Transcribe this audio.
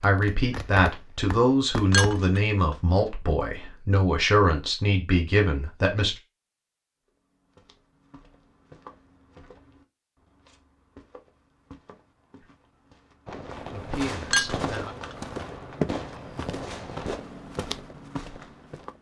I repeat that, to those who know the name of Maltboy, no assurance need be given that Mr.